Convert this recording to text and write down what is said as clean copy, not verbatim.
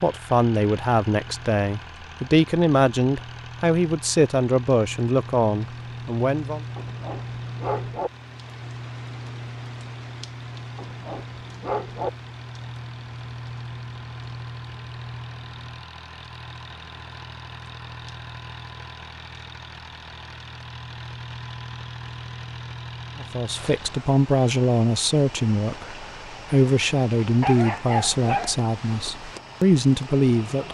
What fun they would have next day! The deacon imagined how he would sit under a bush and look on, and when Athos fixed upon Bragelonne a searching look, overshadowed indeed by a slight sadness. Reason to believe that